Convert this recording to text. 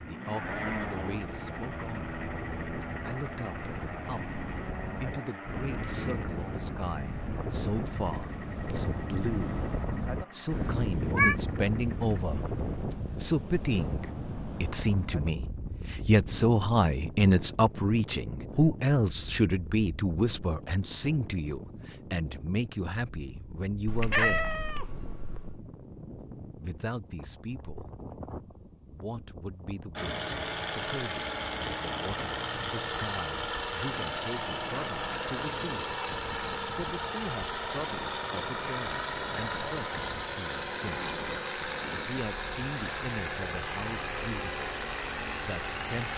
The omen of the waves spoke on. I looked up, into the great circle of the sky, so far, so blue, so kind in its bending over, so pitying, it seemed to me, yet so high in its upreaching. Who else should it be to whisper and sing to you and make you happy when you are there? Without these people, what would be the woods, the coding, the waters, the sky? Who can take your troubles to the sea? For the sea has troubles of its own and frets to your skin. If we had seen the image of the highest beautiful, that